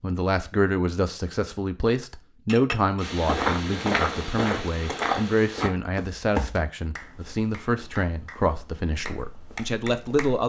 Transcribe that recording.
When the last girder was thus successfully placed, no time was lost in linking up the permanent way, and very soon I had the satisfaction of seeing the first train cross the finished work. Which had left little